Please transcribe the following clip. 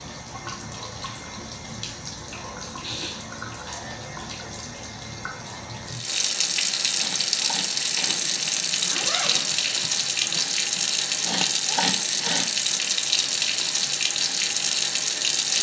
(no speech)